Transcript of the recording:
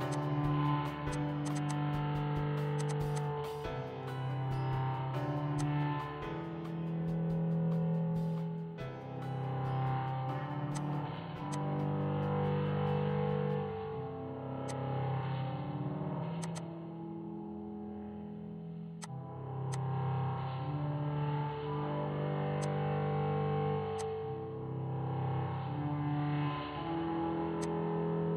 (no speech)